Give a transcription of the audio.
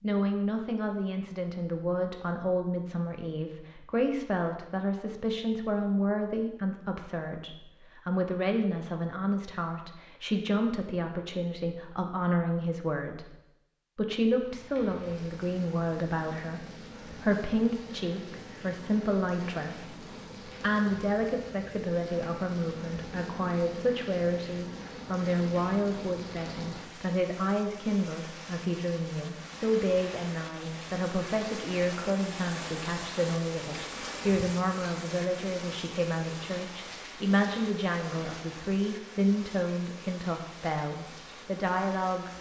Knowing nothing of the incident in the wood on old Midsummer Eve, Grace felt that her suspicions were unworthy and absurd, and with the readiness of an honest heart she jumped at the opportunity of honouring his word. But she looked so lovely in the green world about her. Her pink cheeks, her simple light dress, and the delicate flexibility of her movement acquired such rarity from their wild wood setting that his eyes kindled as he drew near, so big and nigh that her prophetic ear could in fancy catch the noise of it, hear the murmur of the villagers as she came out of church, imagine the jangle of the 3 thin-toned Kintuff bells, the dialogues